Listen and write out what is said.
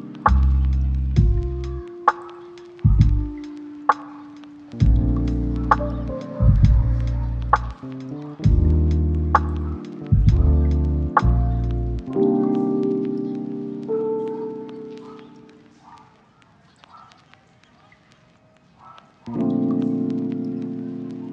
(no speech)